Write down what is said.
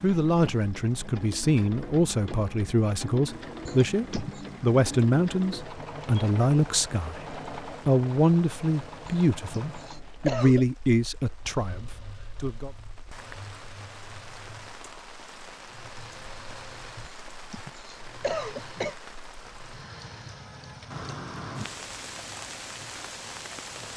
Through the larger entrance could be seen, also partly through icicles, the ship, the western mountains, and a lilac sky. A wonderfully beautiful. It really is a triumph to have got...